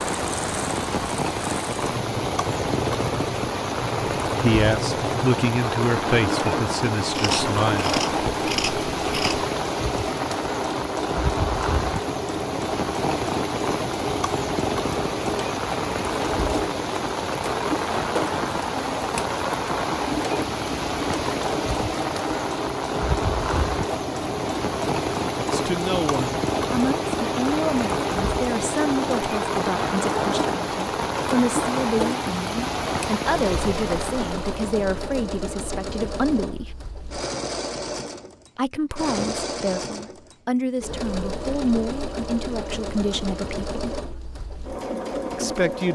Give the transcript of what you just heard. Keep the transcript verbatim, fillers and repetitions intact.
he asked, looking into her face with a sinister smile. To no one. Amongst the Anglo-Americans, there are some who profess the doctrines of Christianity from a sincere belief in them, and others who do the same because they are afraid to be suspected of unbelief. I comprise, therefore, under this term the whole moral and intellectual condition of a people. Expect you